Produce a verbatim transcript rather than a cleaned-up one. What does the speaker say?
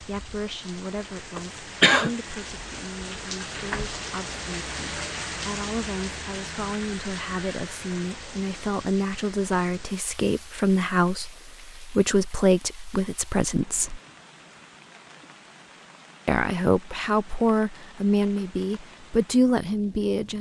The apparition, whatever it was, seemed to persecute me with a mysterious obstinacy. At all events, I was falling into a habit of seeing it, and I felt a natural desire to escape from the house, which was plagued with its presence. I hope, how poor a man may be, but do let him be a